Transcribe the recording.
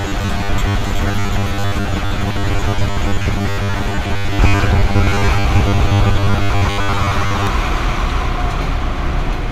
(no speech)